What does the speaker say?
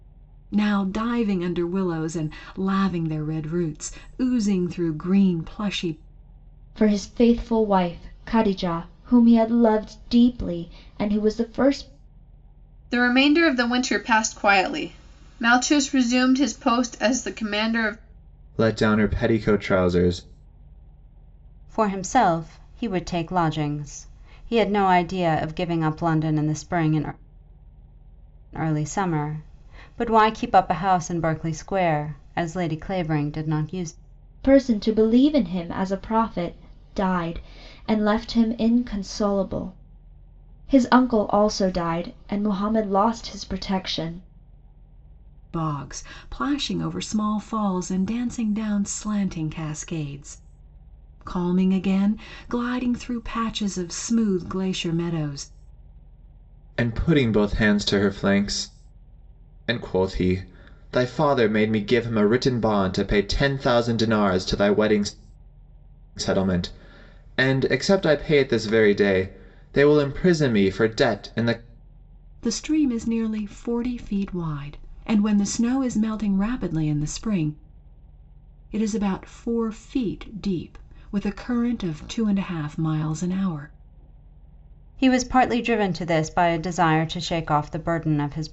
Now diving under willows and laving their red roots, oozing through green plushy, for his faithful wife Kadijah, whom he had loved deeply, and who was the first. The remainder of the winter passed quietly. Malchus resumed his post as the commander of. Let down her petticoat trousers. For himself, he would take lodgings. He had no idea of giving up London in the spring and early summer. But why keep up a house in Berkeley Square, as Lady Clavering did not use? Person to believe in him as a prophet died, and left him inconsolable. His uncle also died, and Muhammad lost his protection. Bogs, plashing over small falls and dancing down slanting cascades. Calming again, gliding through patches of smooth glacier meadows. And putting both hands to her flanks. And quoth he, Thy father made me give him a written bond to pay 10,000 dinars to thy wedding settlement, and, except I pay it this very day, they will imprison me for debt in the. The stream is nearly 40 feet wide, and when the snow is melting rapidly in the spring, it is about 4 feet deep, with a current of 2.5 miles an hour. He was partly driven to this by a desire to shake off the burden of his